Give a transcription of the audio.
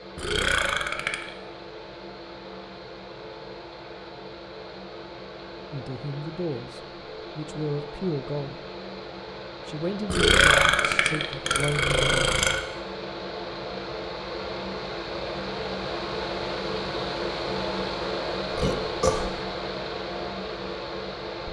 and to him the doors, which were of pure gold. She went into the dark secret lonely.